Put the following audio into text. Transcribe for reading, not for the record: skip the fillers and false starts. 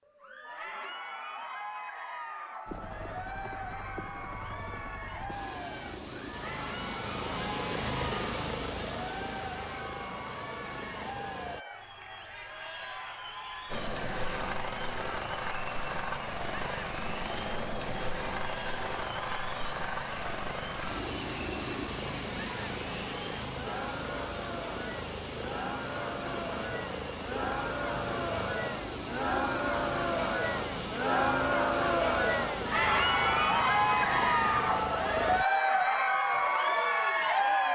(no speech)